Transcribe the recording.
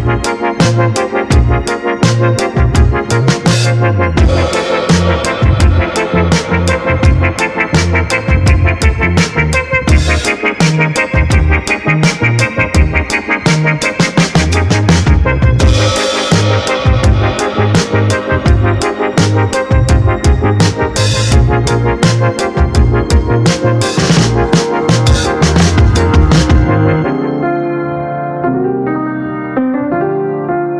(no speech)